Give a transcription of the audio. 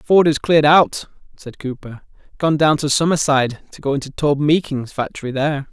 "Ford has cleared out," said Cooper. "Gone down to Summerside to go into Tobe Meeking's factory there."